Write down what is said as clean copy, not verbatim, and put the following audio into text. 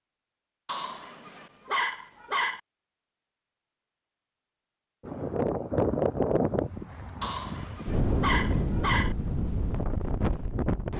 (no speech)